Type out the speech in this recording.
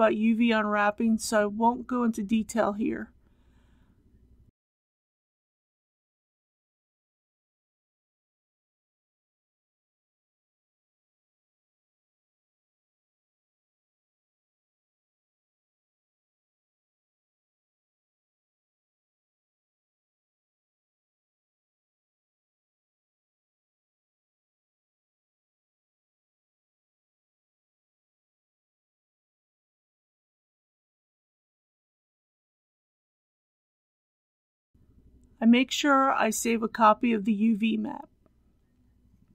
about UV unwrapping, so I won't go into detail here. I make sure I save a copy of the UV map.